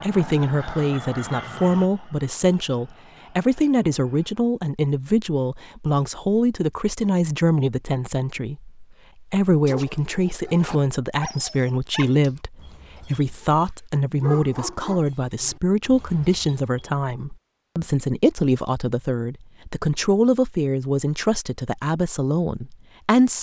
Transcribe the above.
everything in her plays that is not formal but essential, everything that is original and individual belongs wholly to the Christianized Germany of the 10th century. Everywhere we can trace the influence of the atmosphere in which she lived. Every thought and every motive is colored by the spiritual conditions of her time. Since in Italy of Otto III, the control of affairs was entrusted to the abbess alone, and